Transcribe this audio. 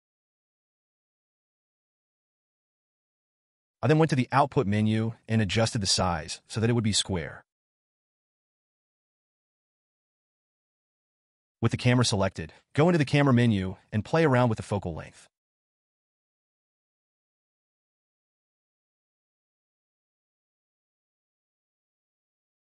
I then went to the output menu and adjusted the size so that it would be square. With the camera selected, go into the camera menu and play around with the focal length.